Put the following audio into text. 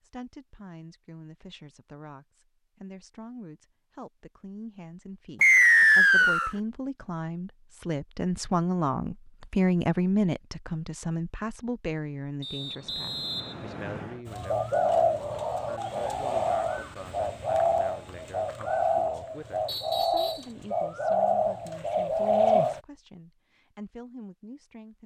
Stunted pines grew in the fissures of the rocks, and their strong roots helped the clinging hands and feet as the boy painfully climbed, slipped, and swung along, fearing every minute to come to some impassable barrier in the dangerous path. Miss Mallory went out for with her. The sight of an eagle soaring above him seemed to answer his question and fill him with new strength